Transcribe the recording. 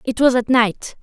It was at night.